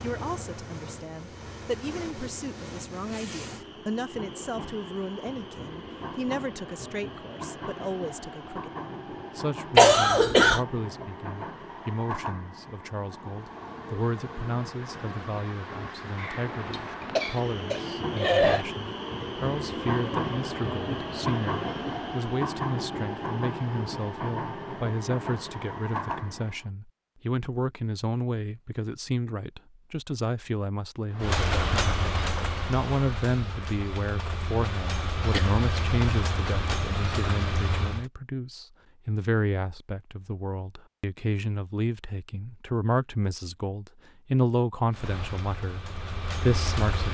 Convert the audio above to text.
You are also to understand that even in pursuit of this wrong idea, enough in itself to have ruined any king, he never took a straight course, but always took a crooked one. Such were, properly speaking, emotions of Charles Gould. The words it pronounces have the value of absolute integrity, tolerance, and compassion. Charles feared that Mr. Gould, Sr., was wasting his strength and making himself ill by his efforts to get rid of the concession. He went to work in his own way because it seemed right, just as I feel I must lay hold of that. Not one of them would be aware beforehand what enormous changes the death of any given individual may produce in the very aspect of the world. The occasion of leave-taking, to remark to Mrs. Gould, in a low confidential mutter, "This marks a